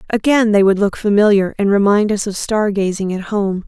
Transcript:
Again, they would look familiar and remind us of stargazing at home.